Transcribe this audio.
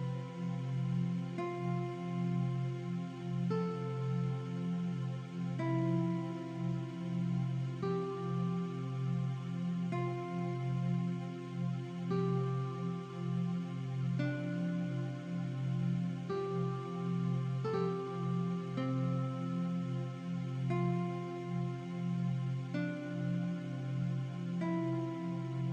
(no speech)